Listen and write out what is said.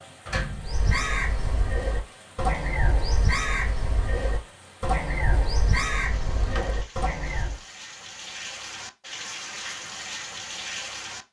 (no speech)